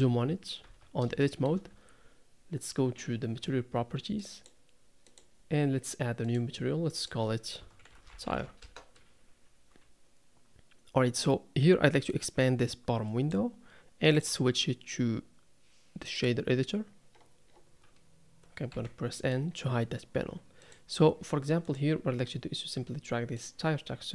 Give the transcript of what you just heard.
zoom on it on the edit mode. Let's go to the material properties and let's add a new material. Let's call it tile. Alright, so here I'd like to expand this bottom window and let's switch it to the shader editor. Okay, I'm going to press N to hide that panel. So for example, here what I'd like to do is to simply drag this tire texture